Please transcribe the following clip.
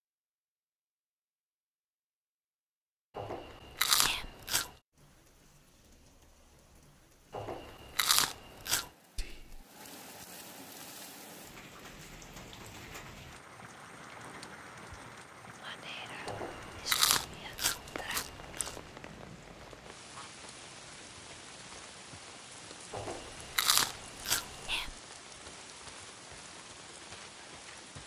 (no speech)